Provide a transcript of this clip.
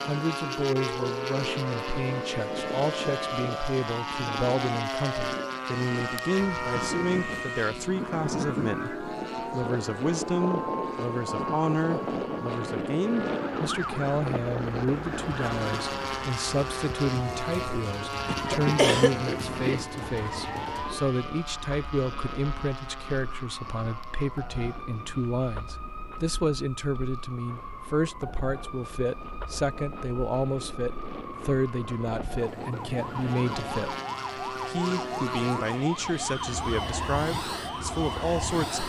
Hundreds of boys were rushing and paying checks, all checks being payable to Belden and Company. Then we may begin by assuming that there are three classes of men: lovers of wisdom, lovers of honor, lovers of gain. Mr. Callahan removed the $2 and, substituting type wheels, turned the movements face to face, so that each type wheel could imprint its characters upon a paper tape in 2 lines. This was interpreted to mean, first, the parts will fit; second, they will almost fit; third, they do not fit and can't be made to fit. He, who being by nature such as we have described, is full of all sorts